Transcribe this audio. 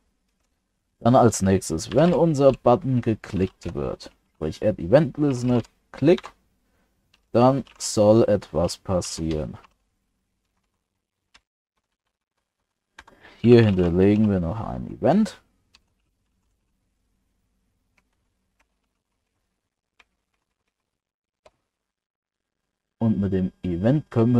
Dann als nächstes, wenn unser Button geklickt wird, sprich Add Event Listener, Klick, dann soll etwas passieren. Hier hinterlegen wir noch ein Event. Und mit dem Event können